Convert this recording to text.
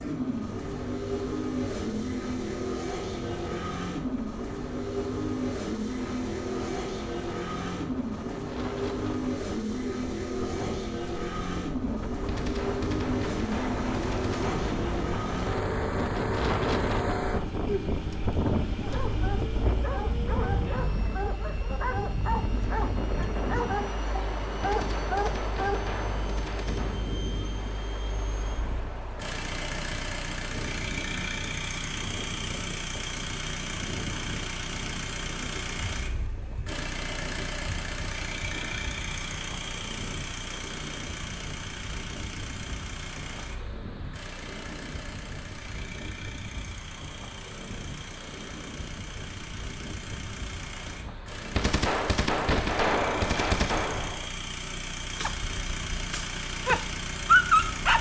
(no speech)